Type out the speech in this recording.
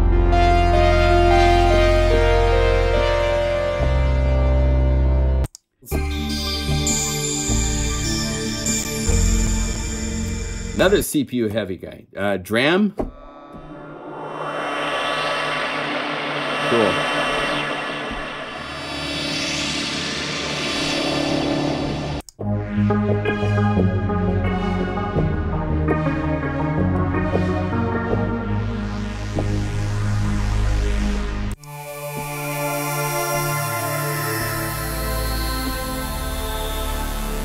Another CPU heavy guy. DRAM. Cool.